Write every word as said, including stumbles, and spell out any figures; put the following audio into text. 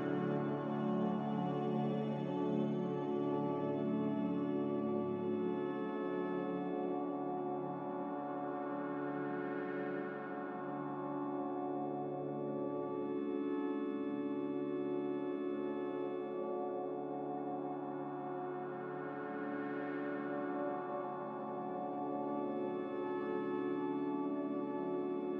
(no speech)